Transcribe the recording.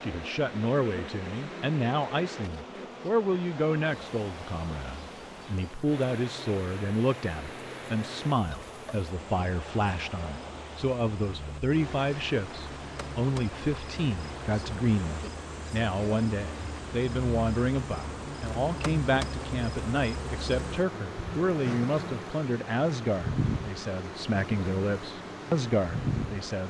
You have shut Norway to me, and now Iceland. Where will you go next, old comrade? And he pulled out his sword and looked at it, and smiled as the fire flashed on it. So of those 35 ships, only 15 got to Greenland. Now, one day, they had been wandering about, and all came back to camp at night except Tyrker. Surely you must have plundered Asgard, they said, smacking their lips. Asgard, they said.